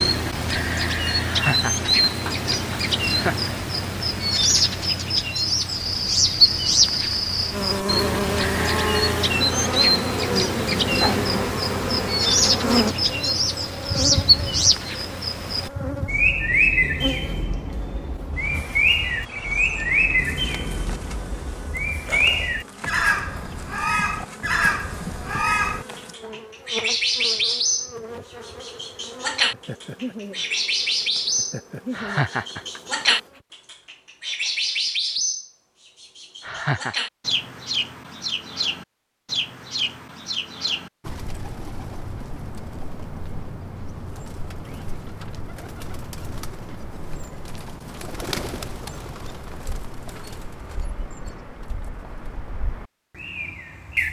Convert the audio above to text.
(no speech)